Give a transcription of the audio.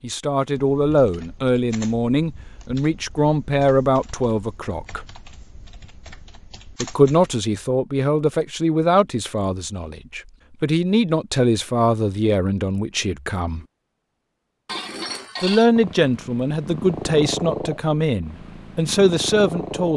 He started all alone early in the morning and reached Granpere about 12 o'clock. It could not, as he thought, be held effectually without his father's knowledge, but he need not tell his father the errand on which he had come. The learned gentleman had the good taste not to come in, and so the servant told